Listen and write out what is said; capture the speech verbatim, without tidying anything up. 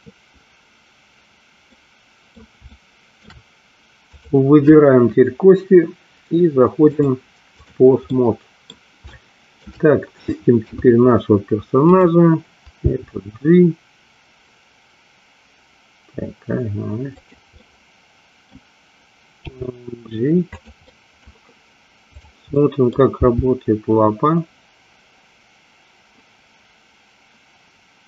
Выбираем теперь кости и заходим в PostMod. Так, тестим теперь нашего персонажа. Это G. Так, ага. G. Смотрим, как работает лапа.